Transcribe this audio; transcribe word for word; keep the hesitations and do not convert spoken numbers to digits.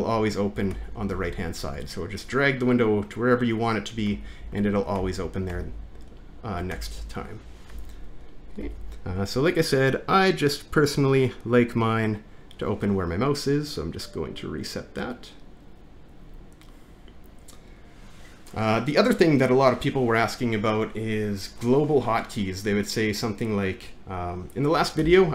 will always open on the right hand side. So just drag the window to wherever you want it to be, and it'll always open there uh, next time. Okay. Uh, so like I said, I just personally like mine to open where my mouse is, so I'm just going to reset that. Uh, the other thing that a lot of people were asking about is global hotkeys. They would say something like, um, in the last video,